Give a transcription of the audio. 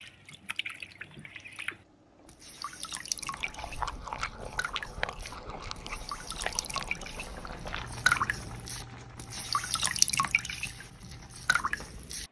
(no speech)